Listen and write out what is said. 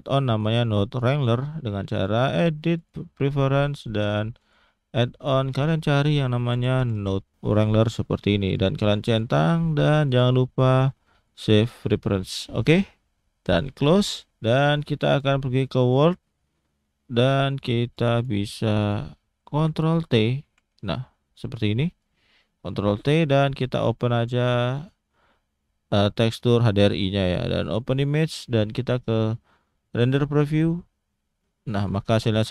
on namanya Node Wrangler dengan cara edit preference dan add-on. Kalian cari yang namanya Node Wrangler seperti ini dan kalian centang dan jangan lupa save reference. Oke, dan close, dan kita akan pergi ke Word dan kita bisa Ctrl T. Nah, seperti ini. Ctrl T dan kita open aja tekstur HDRI-nya ya, dan open image dan kita ke render preview. Nah, maka hasilnya